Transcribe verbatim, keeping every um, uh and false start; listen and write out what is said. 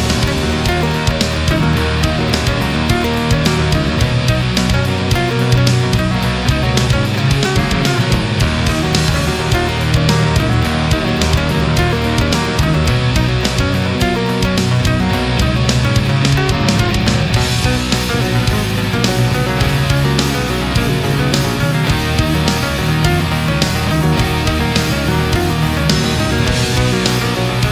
(no speech)